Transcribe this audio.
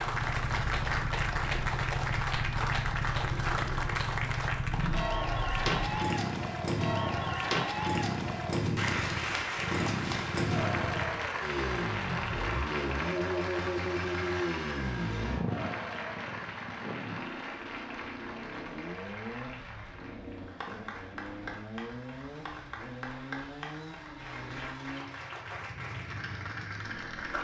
(no speech)